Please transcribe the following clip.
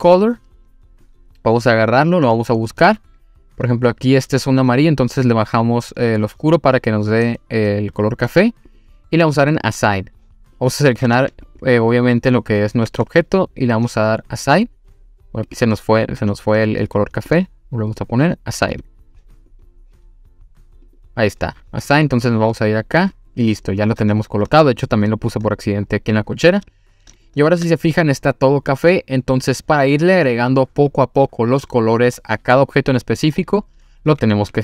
color. Vamos a agarrarlo, lo vamos a buscar. Por ejemplo, aquí este es un amarillo, entonces le bajamos el oscuro para que nos dé el color café. Y le vamos a dar en Aside. Vamos a seleccionar obviamente lo que es nuestro objeto y le vamos a dar Aside. Bueno, aquí se nos fue el color café. Volvemos a poner Aside. Ahí está, Aside. Entonces nos vamos a ir acá y listo, ya lo tenemos colocado. De hecho también lo puse por accidente aquí en la cochera. Y ahora si se fijan está todo café. Entonces para irle agregando poco a poco los colores a cada objeto en específico, lo tenemos que